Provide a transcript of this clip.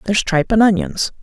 there's tripe and onions.